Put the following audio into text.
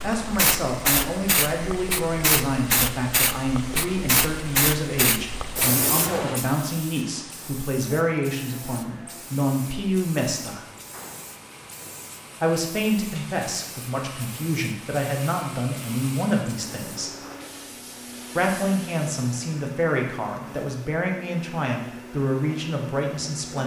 As for myself, I am only gradually growing resigned to the fact that I am 3 and 13 years of age, and the uncle of a bouncing niece who plays variations upon Non più mesta. I was fain to confess, with much confusion, that I had not done any one of these things. Rattling Handsome seemed a fairy car that was bearing me in triumph through a region of brightness and splendor.